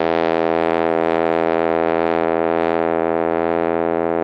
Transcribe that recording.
(no speech)